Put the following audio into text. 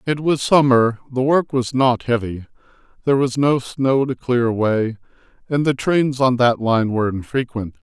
It was summer. The work was not heavy. There was no snow to clear away, and the trains on that line were infrequent.